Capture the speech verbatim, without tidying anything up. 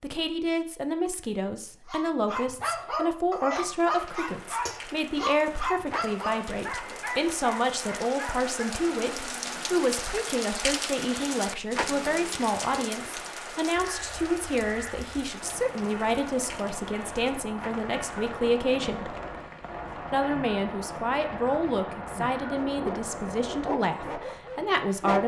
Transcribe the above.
The katydids and the mosquitoes and the locusts and a full orchestra of crickets made the air perfectly vibrate, insomuch that old Parson Too-Wit, who was preaching a Thursday evening lecture to a very small audience, announced to his hearers that he should certainly write a discourse against dancing for the next weekly occasion. Another man whose quiet, droll look excited in me the disposition to laugh, and that was Artemus.